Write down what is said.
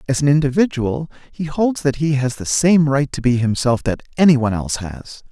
As an individual, he holds that he has the same right to be himself that anyone else has.